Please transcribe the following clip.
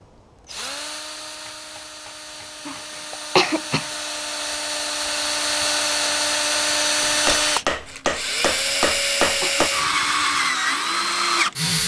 (no speech)